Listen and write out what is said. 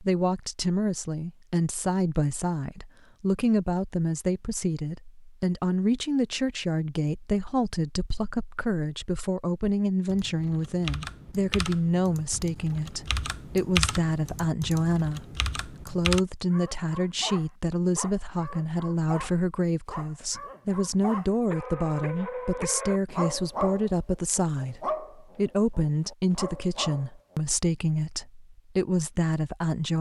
They walked timorously and side by side, looking about them as they proceeded, and on reaching the churchyard gate they halted to pluck up courage before opening and venturing within. There could be no mistaking it. It was that of Aunt Joanna, clothed in the tattered sheet that Elizabeth Hockin had allowed for her grave clothes. There was no door at the bottom, but the staircase was boarded up at the side. It opened into the kitchen, mistaking it. It was that of Aunt Joanna.